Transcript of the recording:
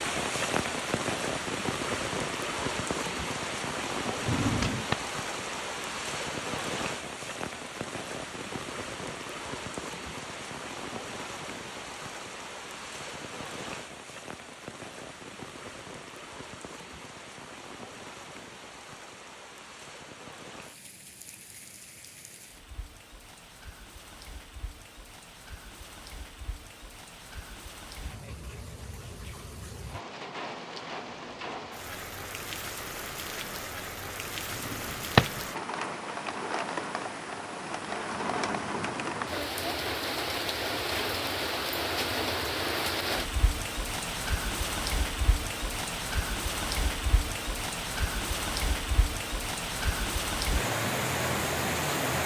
(no speech)